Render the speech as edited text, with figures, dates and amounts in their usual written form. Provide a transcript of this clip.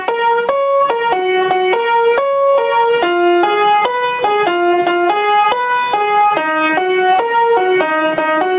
(no speech)